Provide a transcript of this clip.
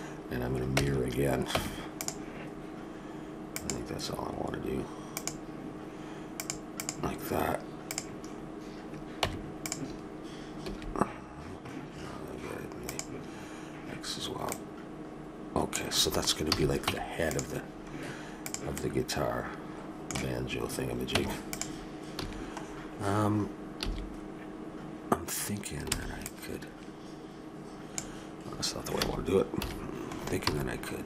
And I'm going to mirror again. I think that's all I want to do. Like that. X as well. Okay, so that's going to be like the head of the guitar banjo thingamajig. I'm thinking that I could. That's not the way I want to do it. I'm thinking that I could